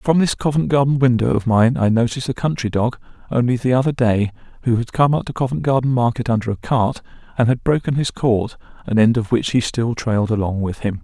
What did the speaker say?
From this Covent Garden window of mine I noticed a country dog only the other day who had come up to Covent Garden Market under a cart and had broken his cord, an end of which he still trailed along with him.